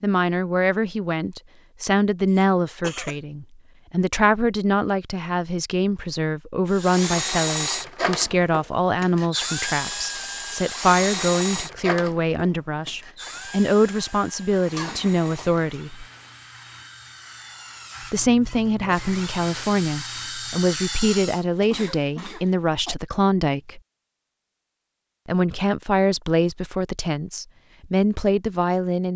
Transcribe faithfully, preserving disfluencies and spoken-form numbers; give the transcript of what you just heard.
The miner, wherever he went, sounded the knell of fur trading, and the trapper did not like to have his game preserve overrun by fellows who scared off all animals from traps, set fire going to clear away underbrush, and owed responsibility to no authority. The same thing had happened in California, and was repeated at a later day in the rush to the Klondike. And when campfires blazed before the tents, men played the violin and